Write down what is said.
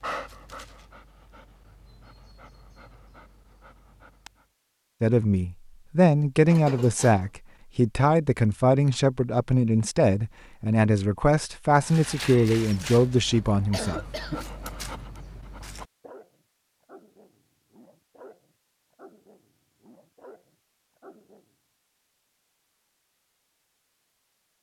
Instead of me. Then, getting out of the sack, he tied the confiding shepherd up in it instead, and at his request fastened it securely and drove the sheep on himself.